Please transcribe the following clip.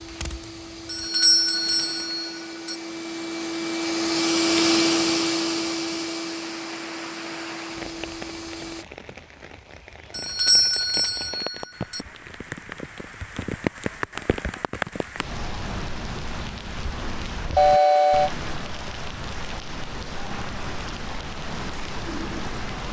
(no speech)